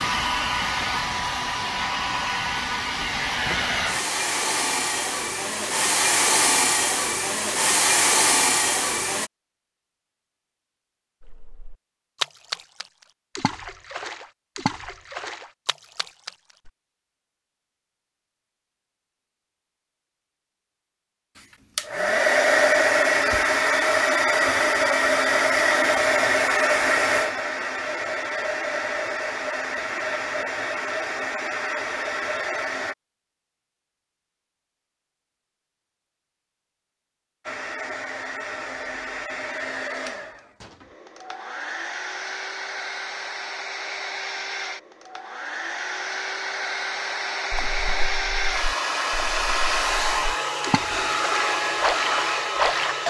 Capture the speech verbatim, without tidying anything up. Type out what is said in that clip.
(no speech)